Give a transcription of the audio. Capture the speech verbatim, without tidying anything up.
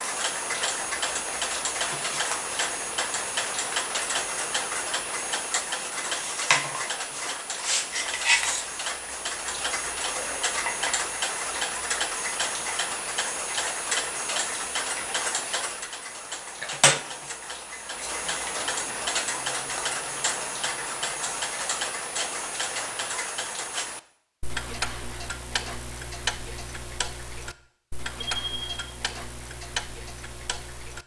(no speech)